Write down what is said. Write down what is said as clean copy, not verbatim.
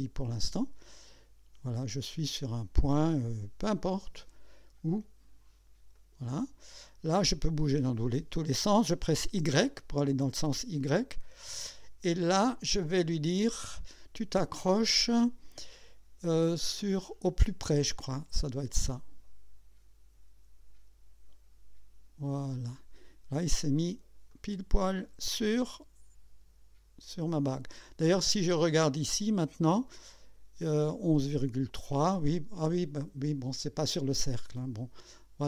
pour l'instant. Voilà, je suis sur un point, peu importe où. Voilà. Là, je peux bouger dans tous les sens. Je presse Y pour aller dans le sens Y. Et là, je vais lui dire, tu t'accroches au plus près, je crois. Ça doit être ça. Voilà. Là, il s'est mis pile poil sur ma bague. D'ailleurs, si je regarde ici maintenant, 11,3, oui, ah oui, bon, c'est pas sur le cercle, hein, bon.